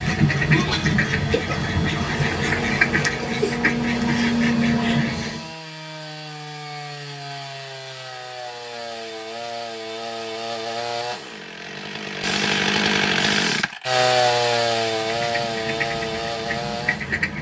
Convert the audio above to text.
(no speech)